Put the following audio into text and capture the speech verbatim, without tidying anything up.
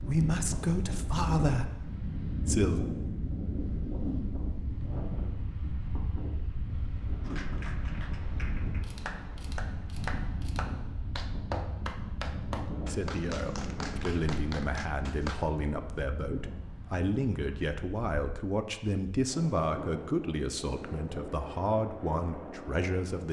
We must go to Father. Syl. Said the Earl, still lending them a hand in hauling up their boat. I lingered yet a while to watch them disembark a goodly assortment of the hard-won treasures of the